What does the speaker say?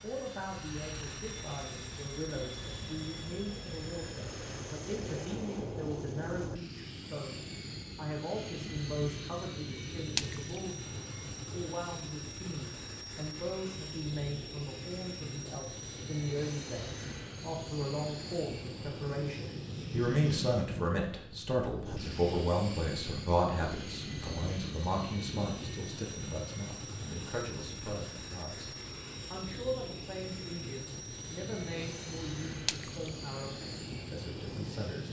What about the ancient gardens or villas that still remain in a water, but intervening there was a narrow beach of stone? I have also seen bows covered with the skins of the bulls or wound with sinew, and bows have been made from the horns of the elk in the early days, after a long pause of preparation. He remained silent for a minute, startled, as if overwhelmed by a sort of odd habits. The lines of the mocking smile still stiffened about his mouth, and incredulous surprise in his eyes. I'm sure that the plains Indians never made nor used the stone arrow. Mr. Smith considered.